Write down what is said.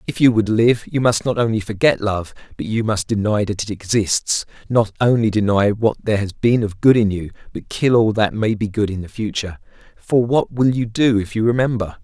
If you would live, you must not only forget love, but you must deny that it exists. Not only deny what there has been of good in you, but kill all that may be good in the future. For what will you do if you remember?